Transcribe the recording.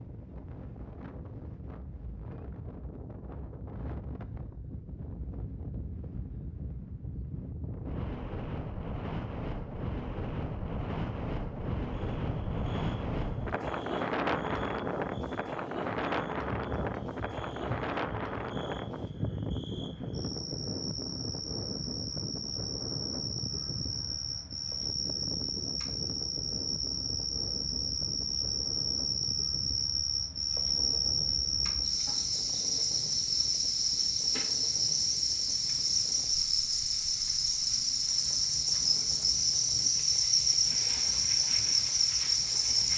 (no speech)